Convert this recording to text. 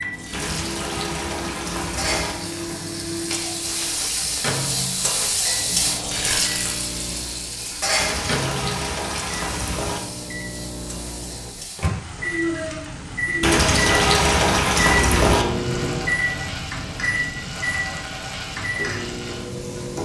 (no speech)